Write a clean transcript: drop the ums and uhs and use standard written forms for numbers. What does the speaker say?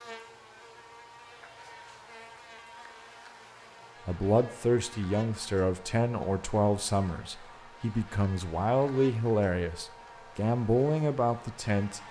A bloodthirsty youngster of 10 or 12 summers, he becomes wildly hilarious, gamboling about the tent